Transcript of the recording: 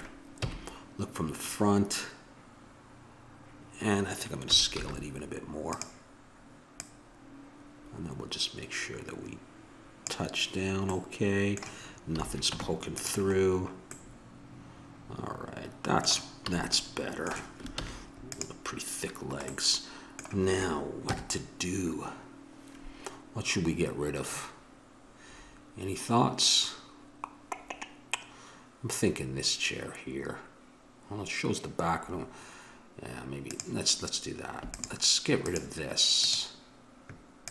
Look from the front. And I think I'm going to scale it even a bit more. And then we'll just make sure that we touch down okay. Nothing's poking through. All right, that's better. Pretty thick legs. Now, what to do? What should we get rid of? Any thoughts? I'm thinking this chair here. Well, it shows the back. Yeah, maybe let's do that. Let's get rid of this.